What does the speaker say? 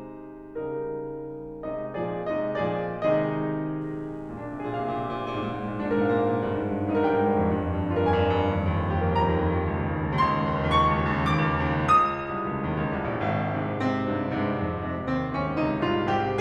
(no speech)